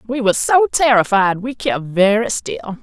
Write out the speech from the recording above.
We were so terrified we kept very still.